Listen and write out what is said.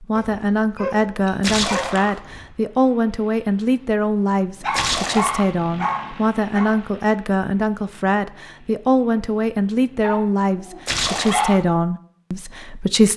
Mother and Uncle Edgar and Uncle Fred, they all went away and lived their own lives, but she stayed on. Mother and Uncle Edgar and Uncle Fred, they all went away and lived their own lives, but she stayed on. But she